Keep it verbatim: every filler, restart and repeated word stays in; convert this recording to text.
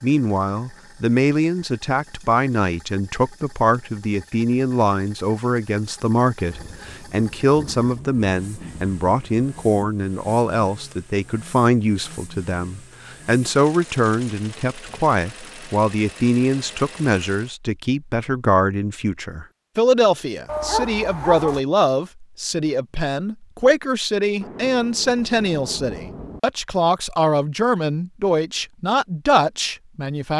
Meanwhile, the Malians attacked by night and took the part of the Athenian lines over against the market, and killed some of the men, and brought in corn and all else that they could find useful to them, and so returned and kept quiet, while the Athenians took measures to keep better guard in future. Philadelphia, city of brotherly love, city of Penn, Quaker City, and Centennial City. Dutch clocks are of German, Deutsch, not Dutch, manufacturing.